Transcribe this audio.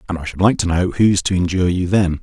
And I should like to know who's to endure you then.